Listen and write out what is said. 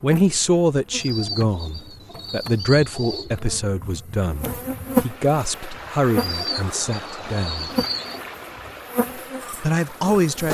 When he saw that she was gone, that the dreadful episode was done, he gasped hurriedly and sat down. But I've always tried